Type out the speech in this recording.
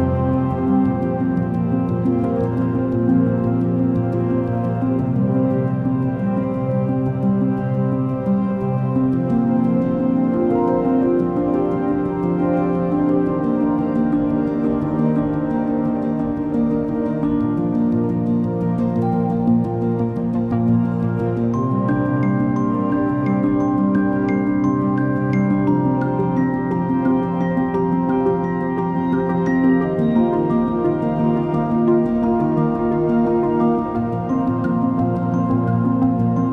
(no speech)